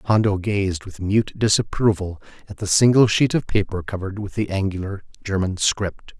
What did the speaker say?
Hondo gazed with mute disapproval at the single sheet of paper covered with the angular German script.